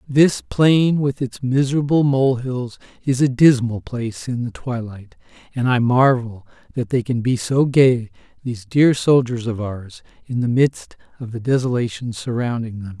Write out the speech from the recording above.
This plain with its miserable molehills is a dismal place in the twilight, and I marvel that they can be so gay, these dear soldiers of ours, in the midst of the desolation surrounding them.